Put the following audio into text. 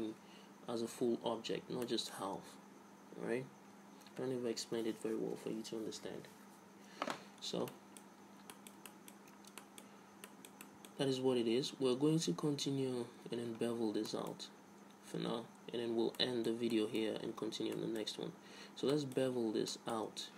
as a full object, not just half. Alright? I don't know if I explained it very well for you to understand. So that is what it is. We're going to continue and then bevel this out for now, and then we'll end the video here and continue on the next one. So let's bevel this out.